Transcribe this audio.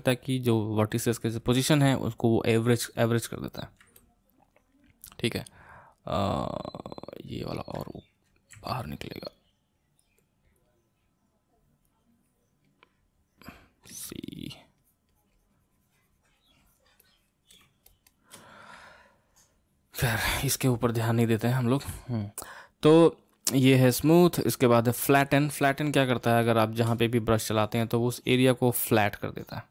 है कि जो वर्टिसेस के जो पोजीशन है उसको वो एवरेज कर देता है, ठीक है। ये वाला और बाहर निकलेगा, सी खैर इसके ऊपर ध्यान नहीं देते हैं हम लोग। तो ये है स्मूथ। इसके बाद है फ्लैटन। फ्लैटन क्या करता है, अगर आप जहाँ पे भी ब्रश चलाते हैं तो वो उस एरिया को फ्लैट कर देता है,